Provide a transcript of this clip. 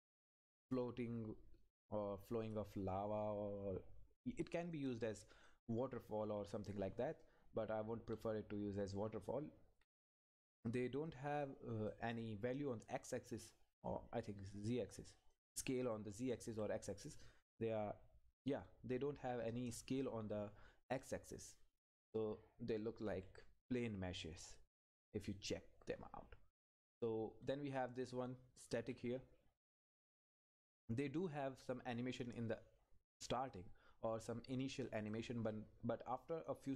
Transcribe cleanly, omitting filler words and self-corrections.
floating or flowing of lava, or it can be used as waterfall or something like that, but I won't prefer it to use as waterfall. They don't have any value on the x-axis, or I think z-axis, scale on the z-axis or x-axis. They don't have any scale on the x-axis, so they look like plain meshes if you check them out. So then we have this one, static here. They do have some animation in the starting or some initial animation, but after a few